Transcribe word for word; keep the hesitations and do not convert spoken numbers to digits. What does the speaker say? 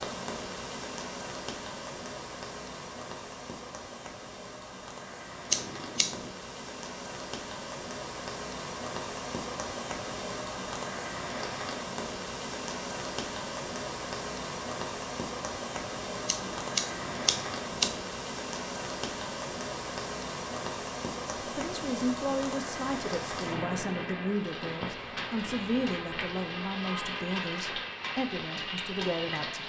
For this reason, Florrie was slighted at school by some of the ruder girls, and severely left alone by most of the others. Everyone was to the wearing out of